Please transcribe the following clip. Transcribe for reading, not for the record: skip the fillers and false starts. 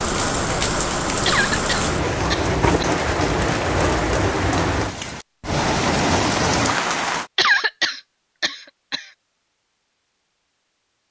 (no speech)